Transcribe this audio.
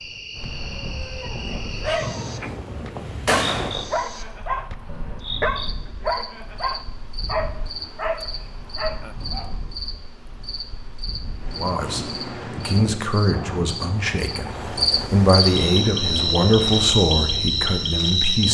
The king's courage was unshaken, and by the aid of his wonderful sword he cut them in pieces.